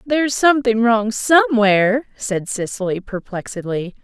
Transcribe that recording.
"There's something wrong somewhere," said Cicely perplexedly.